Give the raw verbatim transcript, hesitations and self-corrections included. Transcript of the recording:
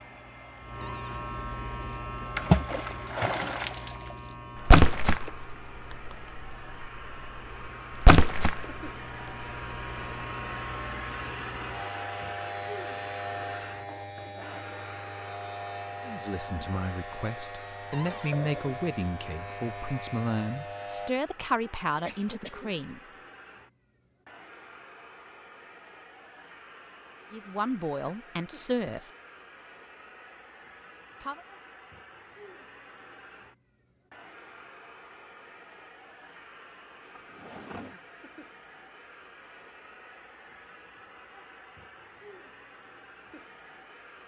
Please listen to my request and let me make a wedding cake for Prince Milan. Stir the curry powder into the cream. Give one boil and serve. Cover